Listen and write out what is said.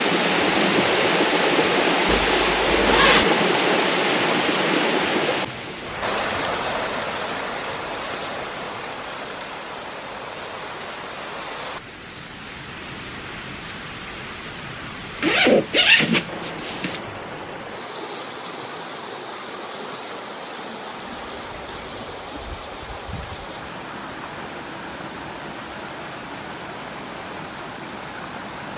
(no speech)